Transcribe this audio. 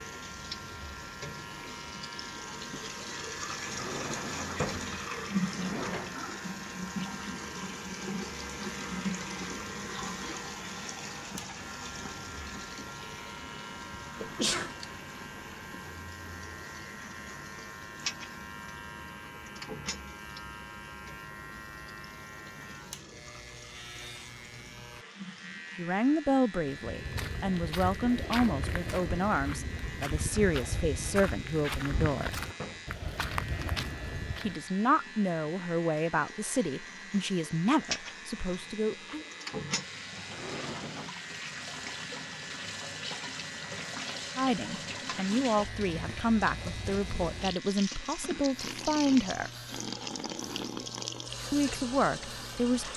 He rang the bell bravely, and was welcomed almost with open arms by the serious-faced servant who opened the door. He does not know her way about the city, and she is never supposed to go... hiding, and you all three have come back with the report that it was impossible to find her. 2 weeks of work, there was